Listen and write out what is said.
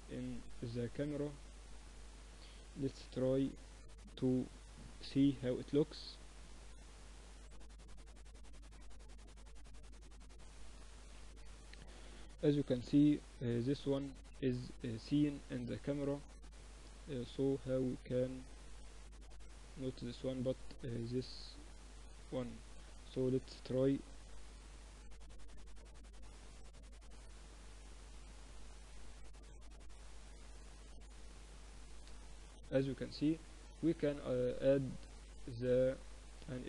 in the camera. Let's try to see how it looks. As you can see, this one is seen in the camera, so how we can not this one but this one. So let's try. As you can see, we can add an